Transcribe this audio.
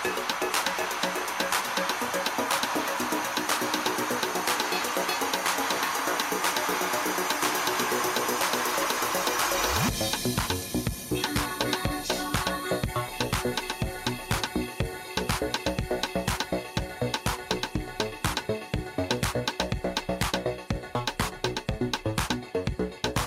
(no speech)